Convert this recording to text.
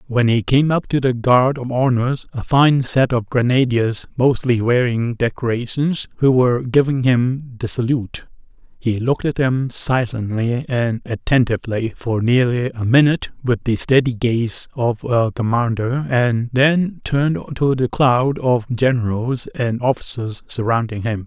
When he came up to the guard of honors, a fine set of grenadiers, mostly wearing decorations, who were giving him the salute, he looked at them silently and attentively for nearly a minute with the steady gaze of a commander, and then turned to the crowd of generals and officers surrounding him.